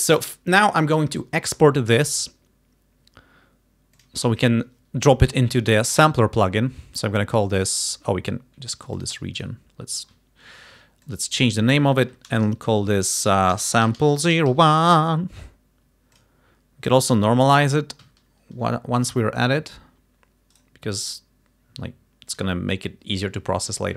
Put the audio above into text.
So now I'm going to export this so we can drop it into the sampler plugin. So I'm going to call this, we can just call this region. Let's change the name of it and call this sample01. We could also normalize it once we're at it, because like it's going to make it easier to process later.